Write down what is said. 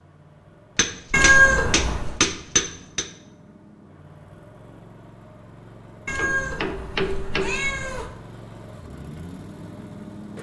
(no speech)